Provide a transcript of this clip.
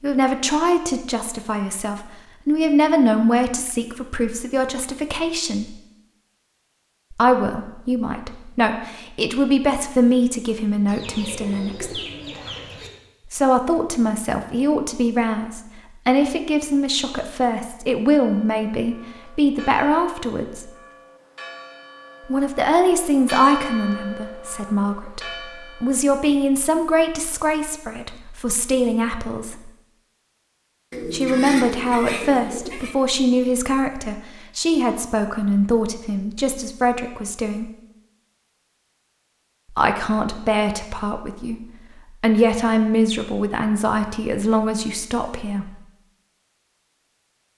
You have never tried to justify yourself, and we have never known where to seek for proofs of your justification. I will. You might. No, it would be better for me to give him a note to Mr. Lennox. So I thought to myself, he ought to be roused, and if it gives him a shock at first, it will, maybe, be the better afterwards. One of the earliest things I can remember, said Margaret, was your being in some great disgrace, Fred, for stealing apples. She remembered how at first, before she knew his character, she had spoken and thought of him just as Frederick was doing. I can't bear to part with you, and yet I am miserable with anxiety as long as you stop here.